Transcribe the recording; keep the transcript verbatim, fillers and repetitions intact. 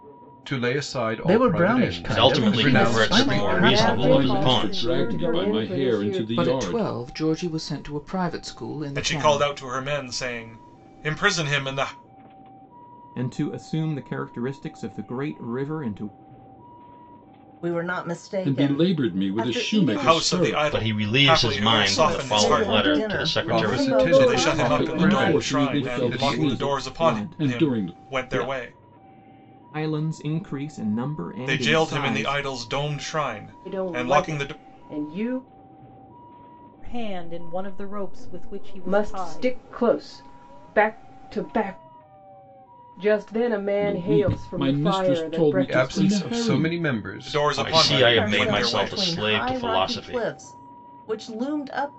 To lay aside all they were brownish kind. Ultimately converts to more reasonable looking pawns. Dragged me by my hair into the but yard. At twelve, Georgie was sent to a private school in the And she town. Called out to her men, saying, "Imprison him in the..." And to assume the characteristics of the great river into... We were not mistaken. And belabored me with After a shoemaker's house of the idol. But he relieves his mind with the following letter to the secretary. So they shut him up in the domed shrine, and locking the doors upon him, went their way. Islands increase in number and They jailed him in the idol's domed shrine, and locking the door. And you, hand in one of the ropes with which he was must tied. Stick close, back to back. Just then a man hails from my the fire that told me the absence of so many members. Doors upon I see I have made myself a slave to philosophy. Cliffs, which loomed up